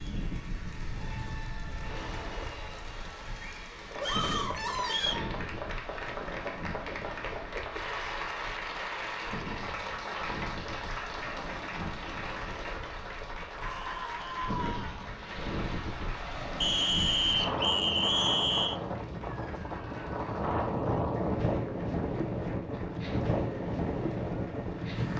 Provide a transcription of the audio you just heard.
(no speech)